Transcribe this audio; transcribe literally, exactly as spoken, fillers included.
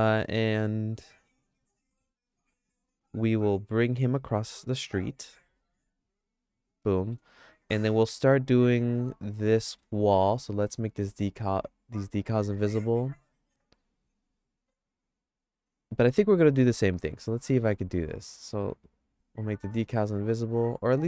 Uh, and we will bring him across the street. Boom. And then we'll start doing this wall. So let's make this decal these decals invisible. But I think we're going to do the same thing. So let's see if I can do this. So we'll make the decals invisible, or at least